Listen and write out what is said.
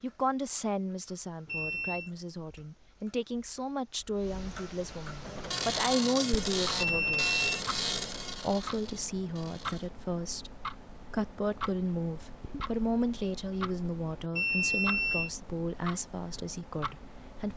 You condescend, Mr. Sandford, cried Mrs. Horton, in taking so much to a young heedless woman. But I know you do it for her good. Awful to see her, that at first Cuthbert couldn't move, but a moment later he was in the water and swimming across the pool as fast as he could, and